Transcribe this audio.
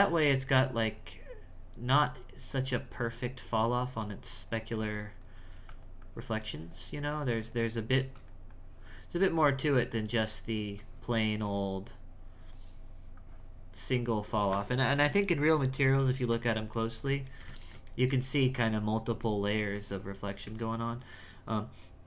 That way it's got like not such a perfect fall off on its specular reflections, you know. There's a bit more to it than just the plain old single fall off. And I think in real materials, if you look at them closely, you can see kind of multiple layers of reflection going on.